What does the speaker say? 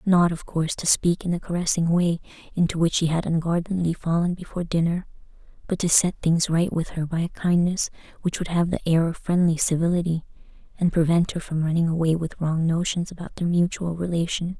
not, of course, to speak in the caressing way into which he had unguardedly fallen before dinner, but to set things right with her by a kindness which would have the air of friendly civility, and prevent her from running away with wrong notions about their mutual relation.